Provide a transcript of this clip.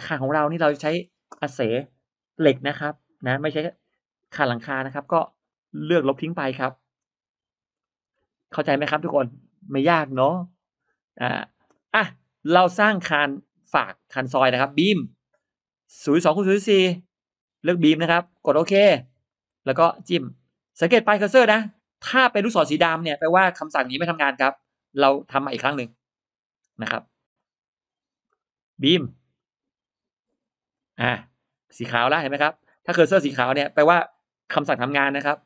ข่าของเรานี่เราใช้อาเสเหล็กนะครับนะไม่ใช่ข่าหลังคานะครับก็เลือกลบทิ้งไปครับเข้าใจไหมครับทุกคนไม่ยากเนาะเราสร้างคานฝากคานซอยนะครับบีม02×04เลือกบีมนะครับกดโอเคแล้วก็จิ้มสังเกตปลายเคอร์เซอร์นะถ้าเป็นลูกศรสีดำเนี่ยแปลว่าคำสั่งนี้ไม่ทำงานครับเราทำมาอีกครั้งหนึ่งนะครับบีมสีขาวแล้วเห็นไหมครับถ้าเคอร์เซอร์สีขาวเนี่ยแปลว่าคำสั่งทำงานนะครับ